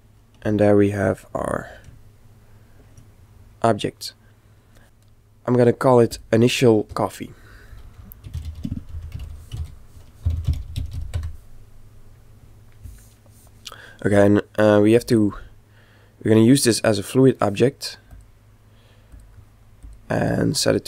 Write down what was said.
And there we have our object. I'm gonna call it initial coffee. Okay, and we're gonna use this as a fluid object and set it